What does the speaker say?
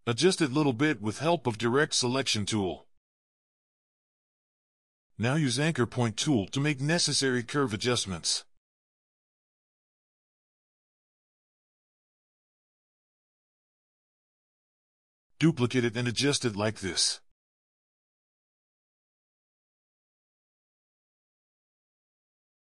Adjusted little bit with help of direct selection tool. Now use anchor point tool to make necessary curve adjustments. Duplicate it and adjust it like this.